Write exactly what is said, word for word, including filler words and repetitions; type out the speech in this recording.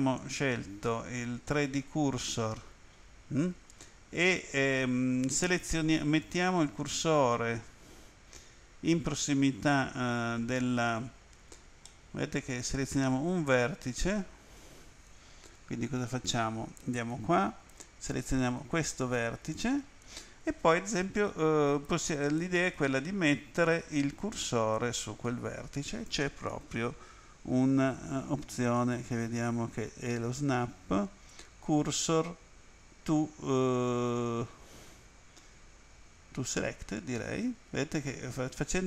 abbiamo scelto il tre D cursor hm? e ehm, selezioniamo, mettiamo il cursore in prossimità eh, della, vedete che selezioniamo un vertice, quindi cosa facciamo? Andiamo qua, selezioniamo questo vertice e poi ad esempio eh, l'idea è quella di mettere il cursore su quel vertice. C'è proprio un'opzione che vediamo che è lo snap cursor to, uh, to select, direi. Vedete che facendo